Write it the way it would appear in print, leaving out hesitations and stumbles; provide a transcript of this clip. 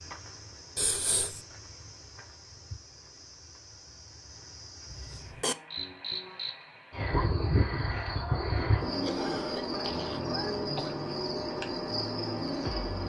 (no speech)